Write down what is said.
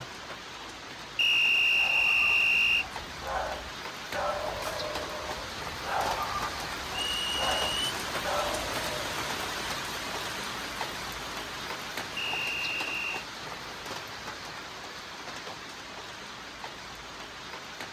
(no speech)